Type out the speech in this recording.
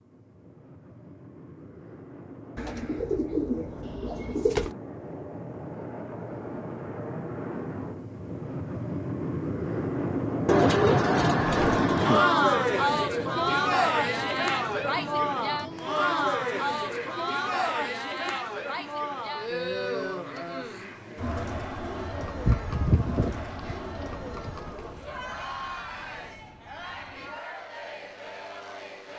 (no speech)